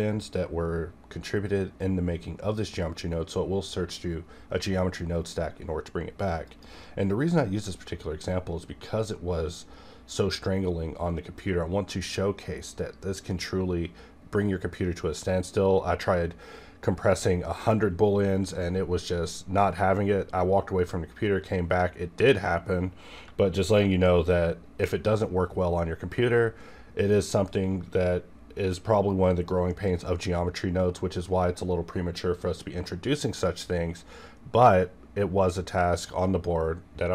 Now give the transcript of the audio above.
that were contributed in the making of this geometry node, so it will search through a geometry node stack in order to bring it back. And the reason I use this particular example is because it was so strangling on the computer. I want to showcase that this can truly bring your computer to a standstill. I tried compressing 100 booleans and it was just not having it. I walked away from the computer, came back, it did happen, but just letting you know that if it doesn't work well on your computer, it is something that is probably one of the growing pains of geometry nodes, which is why it's a little premature for us to be introducing such things. But it was a task on the board that